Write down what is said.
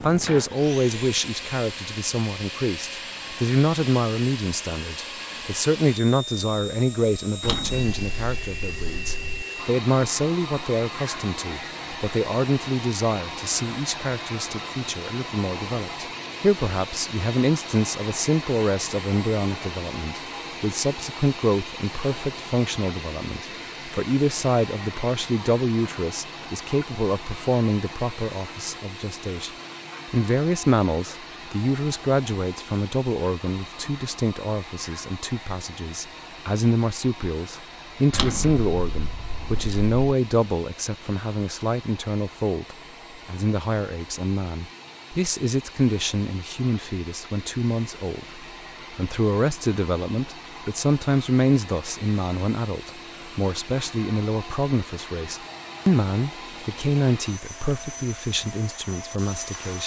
Fanciers always wish each character to be somewhat increased. They do not admire a medium standard. They certainly do not desire any great and abrupt change in the character of their breeds. They admire solely what they are accustomed to, but they ardently desire to see each characteristic feature a little more developed. Here perhaps we have an instance of a simple arrest of embryonic development, with subsequent growth and perfect functional development, for either side of the partially double uterus is capable of performing the proper office of gestation. In various mammals, the uterus graduates from a double organ with 2 distinct orifices and 2 passages, as in the marsupials, into a single organ, which is in no way double except from having a slight internal fold, as in the higher apes and man. This is its condition in the human fetus when 2 months old, and through arrested development it sometimes remains thus in man when adult, more especially in the lower prognathous race. In man, the canine teeth are perfectly efficient instruments for mastication.